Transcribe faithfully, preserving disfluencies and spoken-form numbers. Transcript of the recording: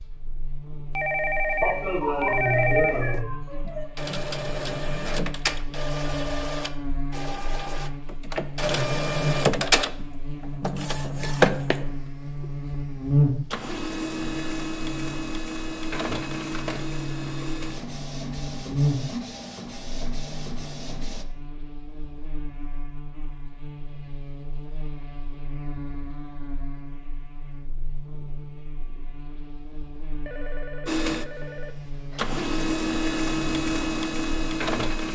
(no speech)